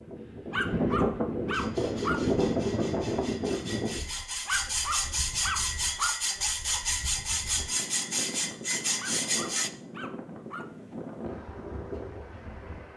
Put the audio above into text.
(no speech)